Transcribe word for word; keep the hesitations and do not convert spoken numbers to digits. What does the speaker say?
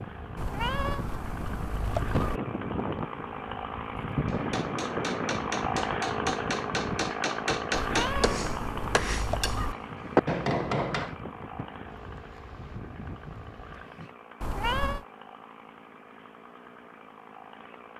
(no speech)